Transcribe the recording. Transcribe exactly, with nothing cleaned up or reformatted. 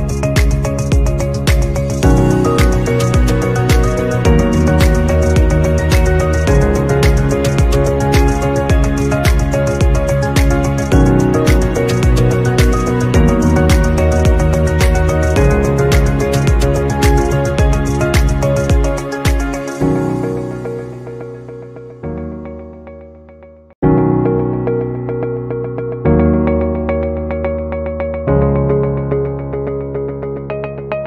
(no speech)